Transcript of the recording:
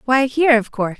Why here, of course.